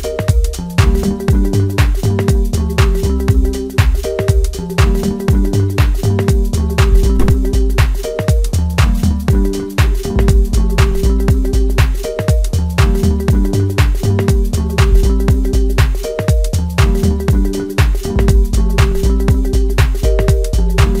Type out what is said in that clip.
(no speech)